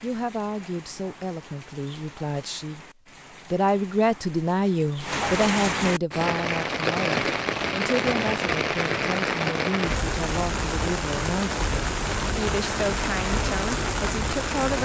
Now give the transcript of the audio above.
"You have argued so eloquently," replied she, "that I regret to deny you; but I have made a vow not to marry until the ambassador can return to me the rings which I lost in the river a month ago." "May the show kind turn," as he took hold of